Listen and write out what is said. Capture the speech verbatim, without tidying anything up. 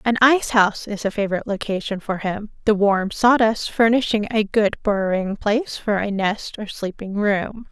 An ice house is a favorite location for him, the warm sawdust furnishing a good burrowing place for a nest or sleeping room.